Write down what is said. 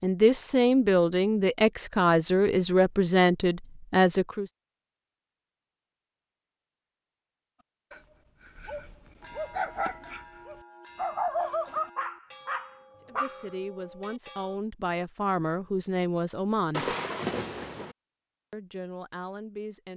In this same building, the ex-Kaiser is represented as a crucifixion. The city was once owned by a farmer whose name was Oman. General Allenby's